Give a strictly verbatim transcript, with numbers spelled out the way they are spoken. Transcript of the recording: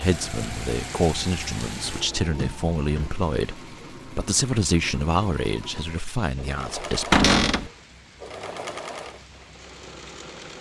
headsmen were the coarse instruments which tyranny formerly employed, but the civilization of our age has refined the arts of despotry.